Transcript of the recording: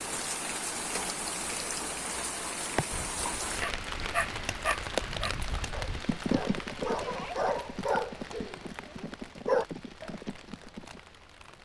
(no speech)